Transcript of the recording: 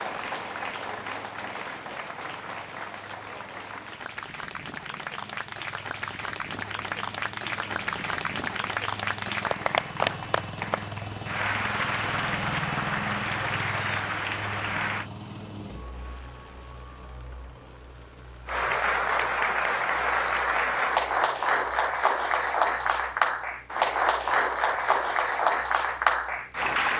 (no speech)